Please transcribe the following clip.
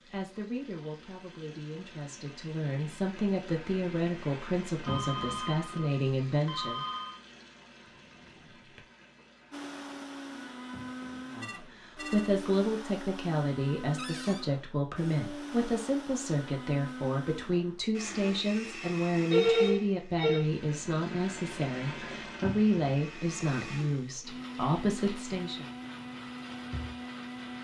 As the reader will probably be interested to learn something of the theoretical principles of this fascinating invention. With as little technicality as the subject will permit. With a simple circuit, therefore, between two stations and where an intermediate battery is not necessary, a relay is not used. Opposite station.